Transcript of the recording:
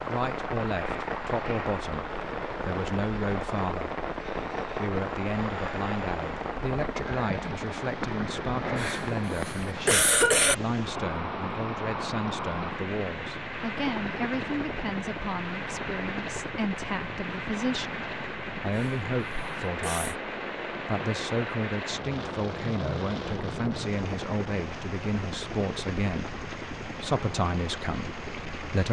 Right or left, top or bottom, there was no road farther. We were at the end of a blind alley. The electric light was reflected in sparkling splendour from the ship, limestone and old red sandstone of the walls. Again, everything depends upon the experience and tact of the physician. I only hope, thought I, that this so-called extinct volcano won't take a fancy in his old age to begin his sports again. Supper time is come.